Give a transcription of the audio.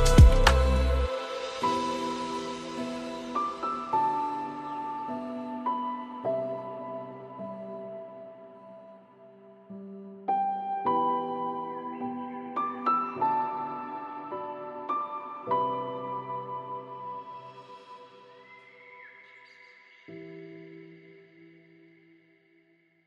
(no speech)